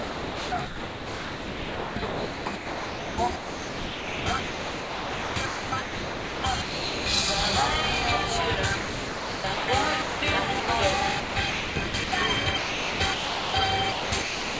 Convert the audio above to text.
(no speech)